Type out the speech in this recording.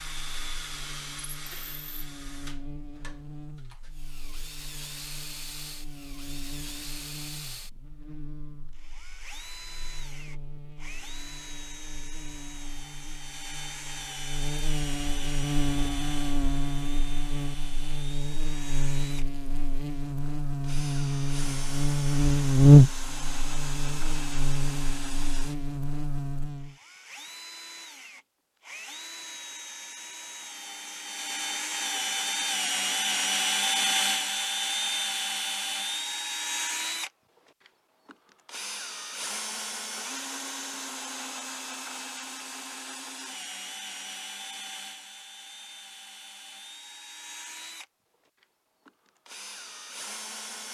(no speech)